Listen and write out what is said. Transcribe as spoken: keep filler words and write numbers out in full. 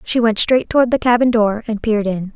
She went straight toward the cabin door and peered in.